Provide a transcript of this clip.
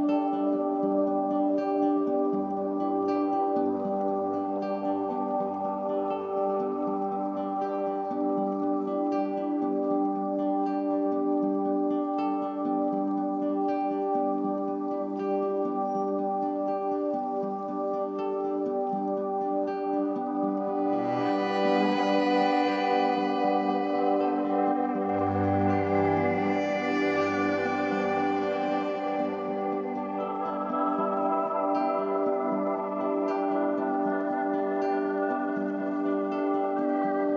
(no speech)